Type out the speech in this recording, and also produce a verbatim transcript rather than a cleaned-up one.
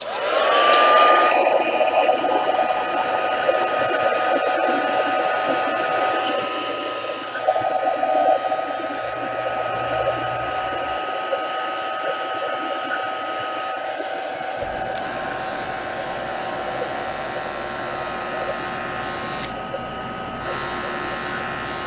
(no speech)